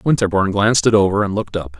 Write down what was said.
Winterbourne glanced it over and looked up.